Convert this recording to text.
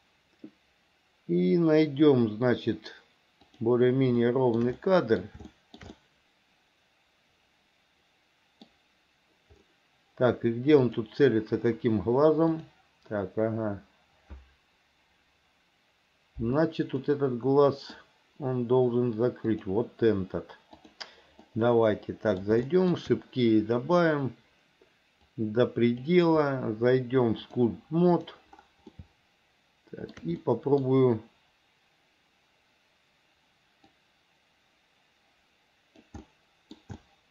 И найдем, значит, более-менее ровный кадр. Так, и где он тут целится, каким глазом? Так, ага. Значит, вот этот глаз он должен закрыть. Вот этот. Давайте так зайдем, шипки добавим до предела. Зайдем в Sculpt Mode. Так, и попробую.